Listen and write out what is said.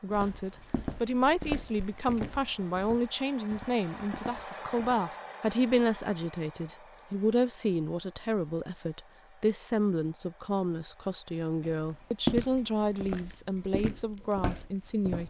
"Granted. But he might easily become the fashion by only changing his name into that of Colbert." Had he been less agitated, he would have seen what a terrible effort this semblance of calmness cost the young girl, which little dried leaves and blades of grass insinuated.